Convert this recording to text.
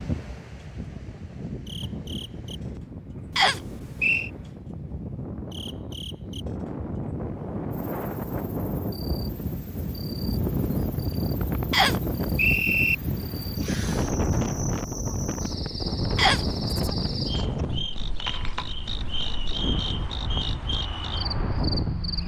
(no speech)